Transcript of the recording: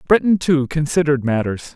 Britain too considered matters.